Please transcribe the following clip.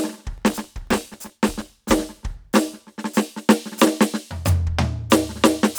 (no speech)